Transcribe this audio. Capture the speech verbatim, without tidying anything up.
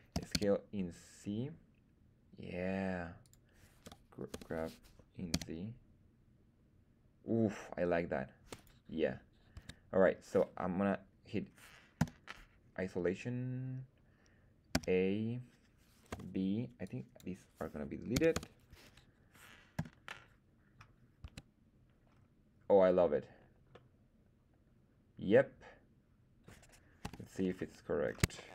scale in C. Yeah. Graph in Z. Oof, I like that. Yeah. All right, so I'm gonna hit isolation A, B. I think these are gonna be deleted. Oh, I love it. Yep. Let's see if it's correct.